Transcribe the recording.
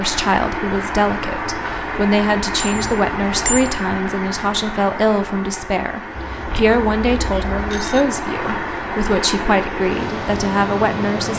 first child, who was delicate. When they had to change the wet nurse 3 times and Natasha fell ill from despair, Pierre one day told her Rousseau's view, with which he quite agreed, that to have a wet nurse is